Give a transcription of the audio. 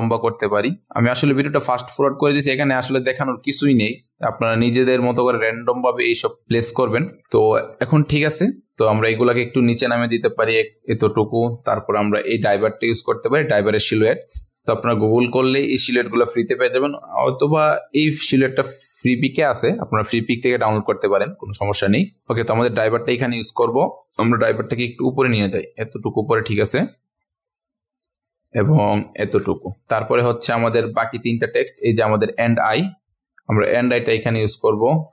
লম্বা করতে পারি। আমি আসলে ভিডিওটা ফাস্ট ফরওয়ার্ড করে দিয়েছি, এখানে আসলে দেখানোর কিছুই নেই, আপনারা নিজেদের মতো করে র্যান্ডম ভাবে এইসব প্লেস করবেন। তো এখন ঠিক আছে, তো আমরা এগুলাকে একটু নিচে নামে দিতে পারি এতটুকু। তারপর আমরা এই ডাইভারটা ইউজ করতে পারি, ডাইভারের সিলুয়েটস। তো আপনারা গুগল করলে এই সিলুয়েট গুলো ফ্রিতে পেয়ে যাবেন, অথবা এই সিলুয়েটটা ফ্রি পিকে আছে, আপনারা ফ্রি পিক থেকে ডাউনলোড করতে পারেন, কোনো সমস্যা নেই। ওকে, তো আমাদের ড্রাইভারটা এখানে ইউজ করব। আমরা ড্রাইভারটাকে একটু উপরে নিয়ে যাই, এতটুকু উপরে, ঠিক আছে, এবং এতটুকু। তারপরে হচ্ছে আমাদের বাকি তিনটা টেক্সট, এই যে আমাদের এন্ড আই, আমরা এন্ড আইটা এখানে ইউজ করব।